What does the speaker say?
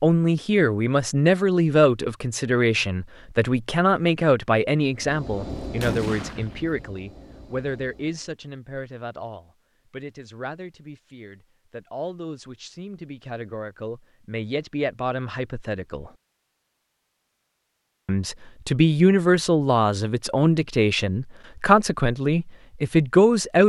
Only here we must never leave out of consideration that we cannot make out by any example, in other words empirically, whether there is such an imperative at all, but it is rather to be feared that all those which seem to be categorical may yet be at bottom hypothetical. To be universal laws of its own dictation, consequently, if it goes out